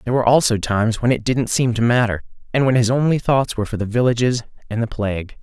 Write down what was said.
There were also times when it didn't seem to matter, and when his only thoughts were for the villages and the plague.